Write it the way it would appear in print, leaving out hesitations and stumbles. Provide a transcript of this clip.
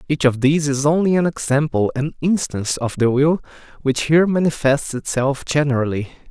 Each of these is only an example, an instance of the will, which here manifests itself generally.